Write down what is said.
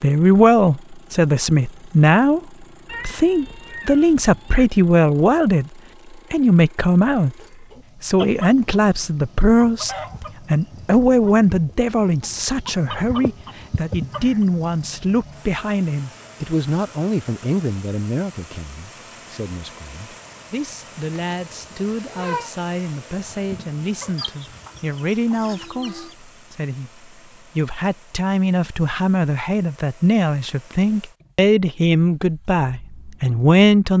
"Very well," said the smith. "Now I think the links are pretty well welded, and you may come out." So he unclasped the pearls, and away went the devil in such a hurry that he didn't once look behind him. "It was not only from England that America came," said Miss Grey. This the lad stood outside in the passage and listened to. "You're ready now, of course," said he. "You've had time enough to hammer the head of that nail, I should think." Bade him good bye, and went on